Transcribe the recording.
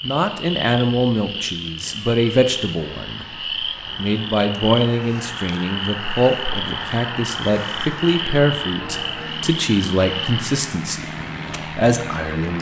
Not an animal milk cheese, but a vegetable one, made by boiling and straining the pulp of the cactus-like prickly pear fruit to cheese-like consistency, as Ireland